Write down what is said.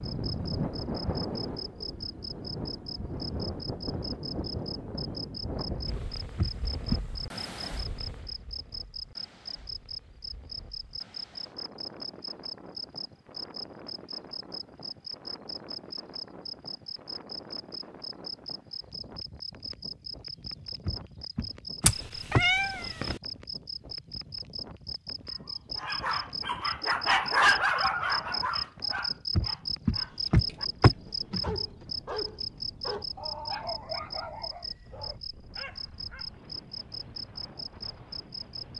(no speech)